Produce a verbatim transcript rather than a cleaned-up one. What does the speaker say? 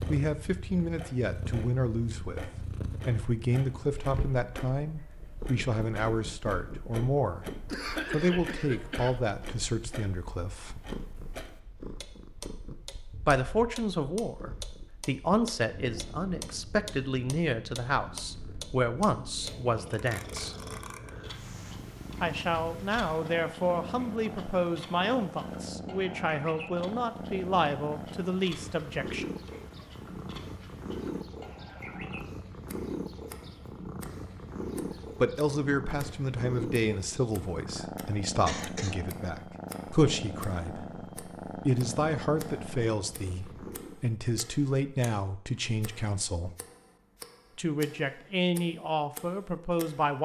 We have fifteen minutes yet to win or lose with, and if we gain the cliff top in that time, we shall have an hour's start, or more, for they will take all that to search the undercliff. By the fortunes of war, the onset is unexpectedly near to the house, where once was the dance. I shall now therefore humbly propose my own thoughts, which I hope will not be liable to the least objection. But Elzevir passed him the time of day in a civil voice, and he stopped and gave it back. "Hush," he cried. "It is thy heart that fails thee, and 'tis too late now to change counsel." To reject any offer proposed by